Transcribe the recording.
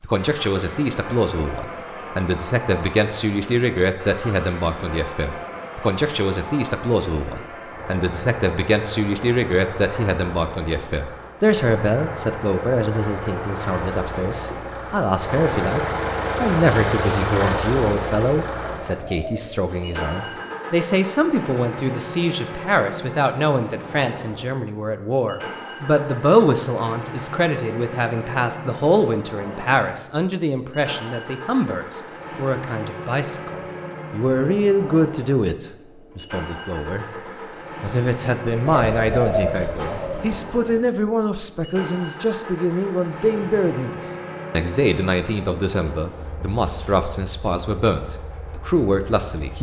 The conjecture was at least a plausible one, and the detective began to seriously regret that he had embarked on the affair. The conjecture was at least a plausible one, and the detective began to seriously regret that he had embarked on the affair. "There's her bell," said Clover as a little tinkle sounded upstairs. "I'll ask her if you like." "I'm never too busy to want you, old fellow," said Katy, stroking his arm. "They say some people went through the siege of Paris without knowing that France and Germany were at war. But the bow whistle aunt is credited with having passed the whole winter in Paris under the impression that the Humburgs were a kind of bicycle." "You were real good to do it," responded Clover. "But if it had been mine, I don't think I could. He's put in every one of Speckles and is just beginning on Dame Durden's." Next day, the 19th of December, the mast, rafts and spars were burnt. The crew worked lustily,